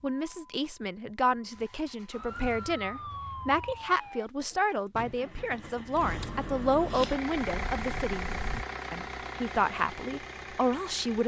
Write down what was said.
When Mrs. Eastman had gone into the kitchen to prepare dinner, Maggie Hatfield was startled by the appearance of Lawrence at the low open window of the sitting room. He thought happily, or else she would